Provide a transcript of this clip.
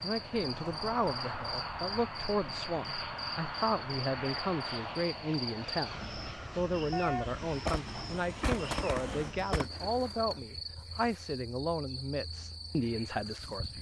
When I came to the brow of the hill that looked toward the swamp, I thought we had been come to a great Indian town, though there were none but our own country. When I came ashore, they gathered all about me, I sitting alone in the midst. Indians had discoursed